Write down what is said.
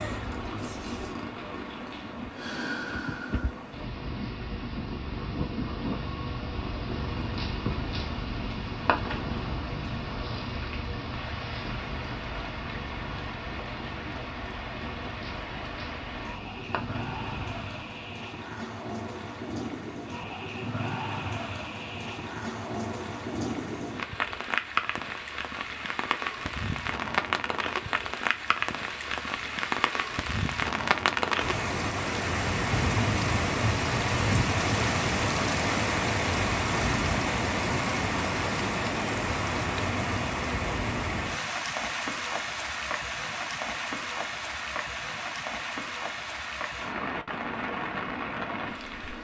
(no speech)